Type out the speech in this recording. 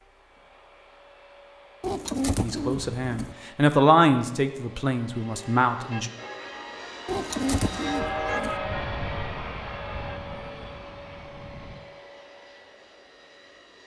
He's close at hand. And if the lions take to the plains, we must mount and...